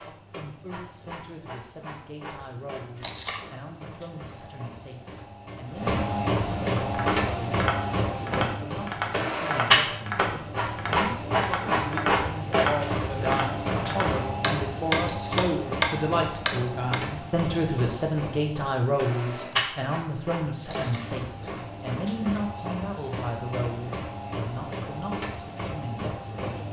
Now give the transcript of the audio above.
up from earth centered with 7 gate eye rolls, and on the throne of Saturn sate, and delightful God, centered with 7 gate eye rolls, and on the throne of Saturn sate, and many knots unraveled by the road, but not